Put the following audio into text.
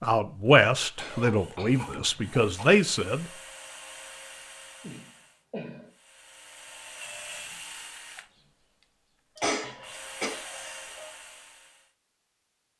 out west, they don't believe this because they said